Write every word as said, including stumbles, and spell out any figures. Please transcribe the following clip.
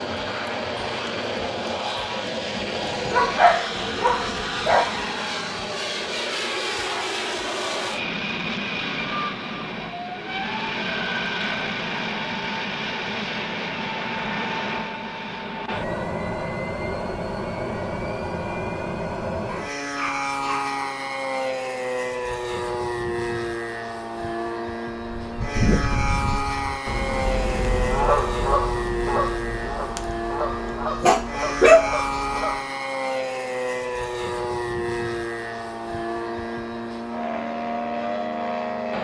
(no speech)